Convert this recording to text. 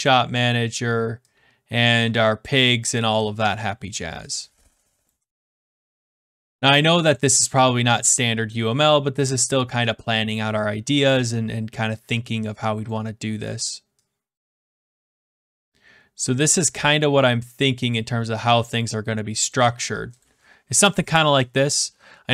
shop manager, and our pigs and all of that happy jazz. Now, I know that this is probably not standard UML, but this is still kind of planning out our ideas and kind of thinking of how we'd want to do this. So this is kind of what I'm thinking in terms of how things are going to be structured. It's something kind of like this.